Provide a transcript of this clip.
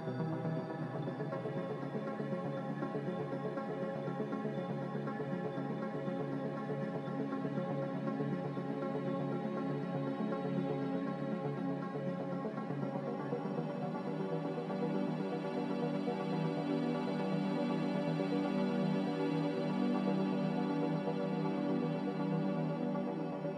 (no speech)